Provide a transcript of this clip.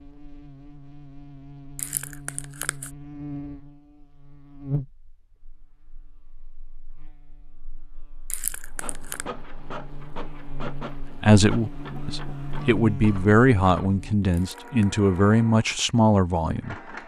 As it would be very hot when condensed into a very much smaller volume,